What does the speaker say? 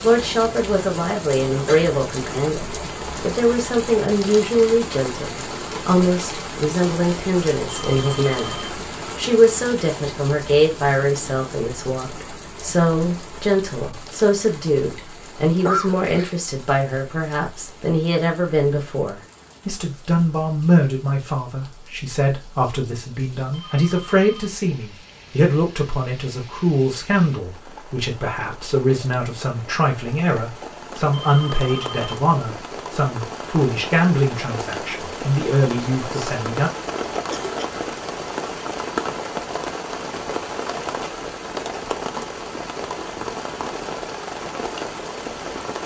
Lord Shelford was a lively and agreeable companion, but there was something unusually gentle, almost resembling tenderness, in his manner. She was so different from her gay, fiery self in this walk, so gentle, so subdued, and he was more interested by her, perhaps, than he had ever been before. "Mr. Dunbar murdered my father," she said, after this had been done, "and he's afraid to see me." He had looked upon it as a cruel scandal, which had perhaps arisen out of some trifling error, some unpaid debt of honour, some foolish gambling transaction in the early youth of Henry Dunbar.